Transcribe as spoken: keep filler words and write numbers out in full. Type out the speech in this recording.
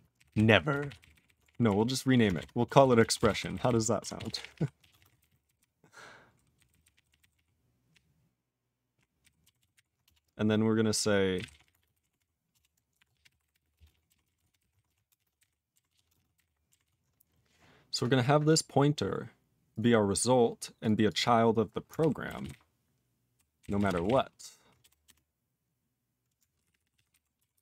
Never. No, we'll just rename it. We'll call it expression. How does that sound? And then we're going to say so we're going to have this pointer be our result and be a child of the program no matter what.